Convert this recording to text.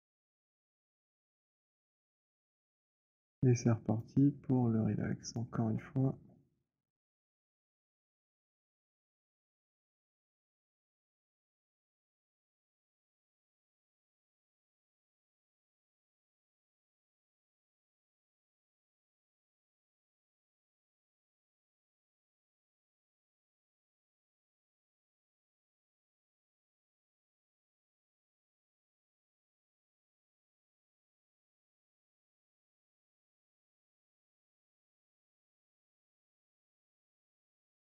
Et c'est reparti pour le relax, encore une fois.